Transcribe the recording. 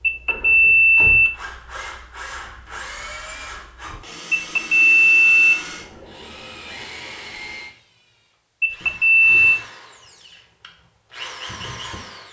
(no speech)